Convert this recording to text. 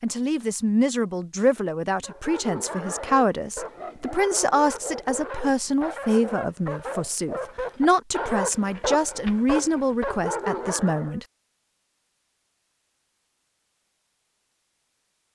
and to leave this miserable driveler without a pretense for his cowardice, the prince asks it as a personal favour of me, forsooth, not to press my just and reasonable request at this moment.